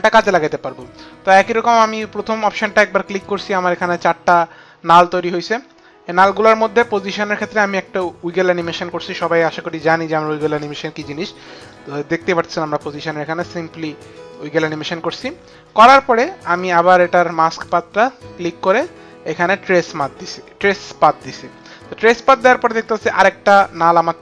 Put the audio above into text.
কাজে লাগাতে পারবো। তো একই রকম আমি প্রথম অপশনটা একবার ক্লিক করছি, আমার এখানে 4টা নাল তৈরি হয়েছে। এই নালগুলোর মধ্যে পজিশনের ক্ষেত্রে আমি একটা উইগেল অ্যানিমেশন করছি, সবাই আশা করি জানি যে আমরা উইগেল অ্যানিমেশন কি জিনিস। তো দেখতে পাচ্ছেন আমরা পজিশনের এখানে সিম্পলি উইগেল অ্যানিমেশন করছি। করার পরে আমি আবার এটার মাস্ক পাথটা ক্লিক করে এখানে ট্রেস পাথ দিছি। তো ট্রেস পাথ দেওয়ার পরে দেখতে পাচ্ছি আরেকটা নাল আমার